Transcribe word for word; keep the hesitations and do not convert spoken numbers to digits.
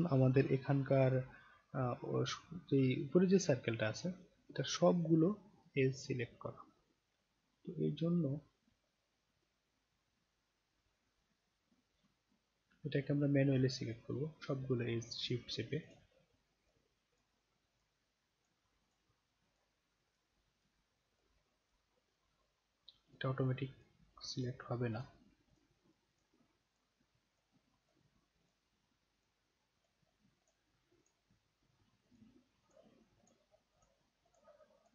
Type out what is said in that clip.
আমাদের এখানকার এই উপরে যে সার্কেলটা আছে এটা সবগুলো এজ সিলেক্ট করা। তো এই জন্য এটাকে আমরা ম্যানুয়ালি সিলেক্ট করব সবগুলো এজ শিফট চেপে। এটা অটোমেটিক সিলেক্ট হবে না।